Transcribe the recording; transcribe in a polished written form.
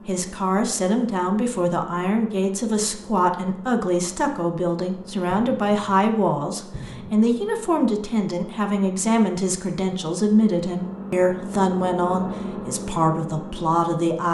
His car set him down before the iron gates of a squat and ugly stucco building surrounded by high walls, and the uniformed attendant, having examined his credentials, admitted him. "Here," Thun went on, "is part of the plot of the